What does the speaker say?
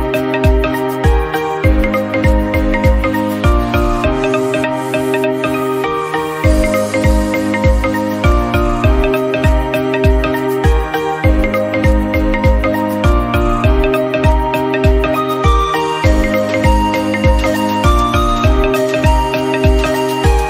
(no speech)